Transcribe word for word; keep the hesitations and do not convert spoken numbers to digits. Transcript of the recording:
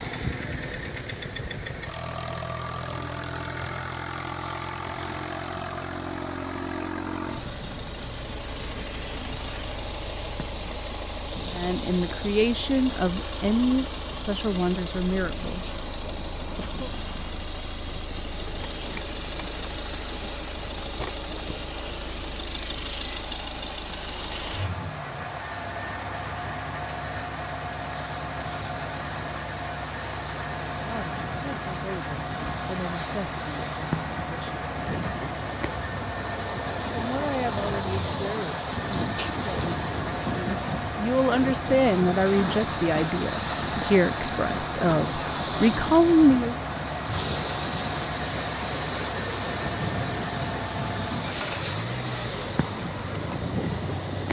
And in the creation of any special wonders or miracles, of course, the necessity of sanctification. From what I have already observed, you will understand that I reject the idea here expressed of recalling the